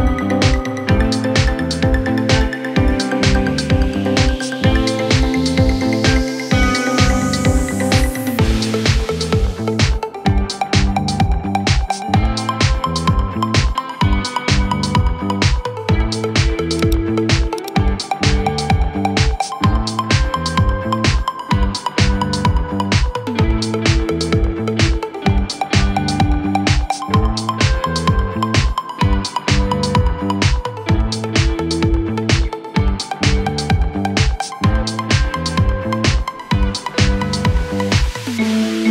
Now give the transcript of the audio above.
(no speech)